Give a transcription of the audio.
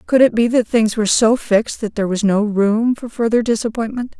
Could it be that things were so fixed that there was no room for further disappointment?